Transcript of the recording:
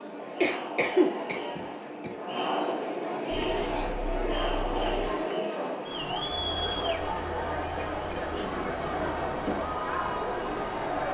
(no speech)